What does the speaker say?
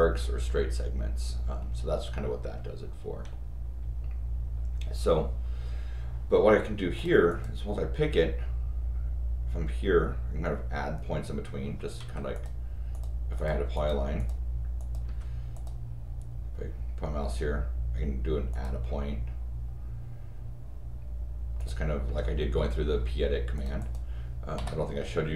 arcs or straight segments. So that's kind of what that does it for. So, but what I can do here is once I pick it from here, I can kind of add points in between, just kind of like if I had a polyline. If I put my mouse here, I can do an add a point. Just kind of like I did going through the pedit command. I don't think I showed you